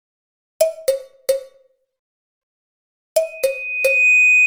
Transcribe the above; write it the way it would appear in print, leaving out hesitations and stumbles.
(no speech)